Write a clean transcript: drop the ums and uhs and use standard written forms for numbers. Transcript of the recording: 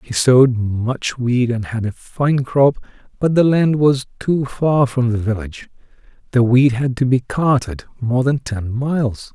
He sowed much wheat and had a fine crop, but the land was too far from the village. The wheat had to be carted more than 10 miles.